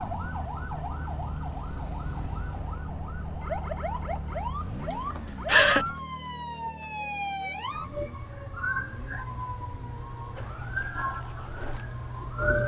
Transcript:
(no speech)